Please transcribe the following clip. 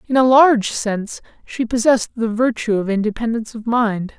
In a large sense, she possessed the virtue of independence of mind.